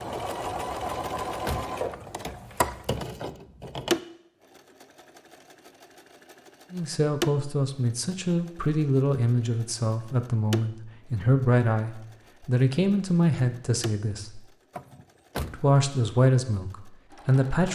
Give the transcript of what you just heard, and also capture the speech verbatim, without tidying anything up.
Sarah Costos made such a pretty little image of itself at the moment in her bright eye that it came into my head to say this. It washed as white as milk, and the patch